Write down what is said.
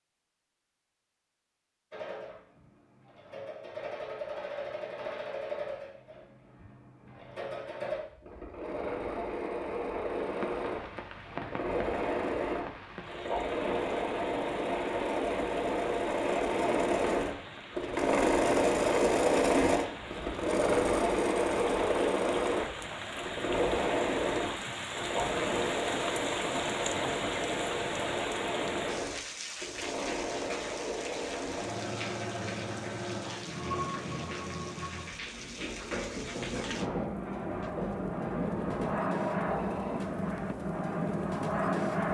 (no speech)